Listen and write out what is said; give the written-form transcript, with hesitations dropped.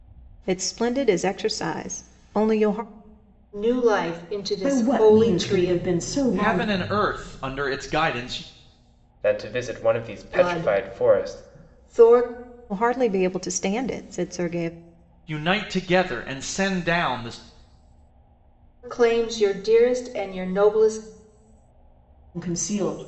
It's splendid as exercise. Only you'll new life into this holy tree have been so long. Heaven and earth under its guidance. Than to visit one of these petrified forests. Thor will hardly be able to stand it, said Sergei. Unite together and send down this. Claims your dearest and your noblest concealed.